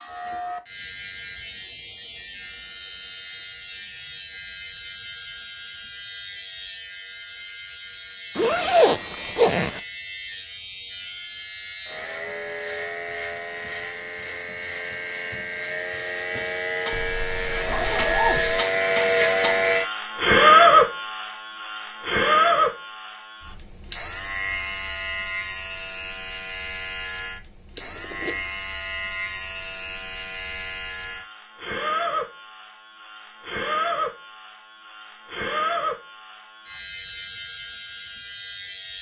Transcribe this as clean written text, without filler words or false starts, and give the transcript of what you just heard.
(no speech)